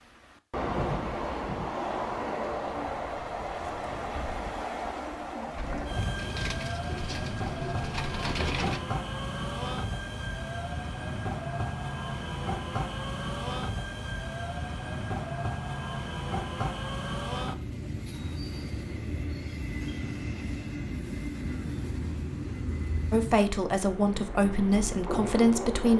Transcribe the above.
Fatal as a want of openness and confidence between